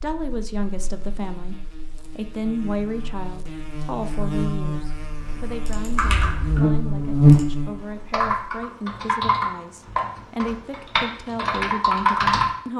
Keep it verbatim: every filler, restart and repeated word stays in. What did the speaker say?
Dolly was youngest of the family, a thin, wiry child, tall for her years, with a brown hair flying like a hedge over a pair of bright, inquisitive eyes, and a thick, pigtail braided down to the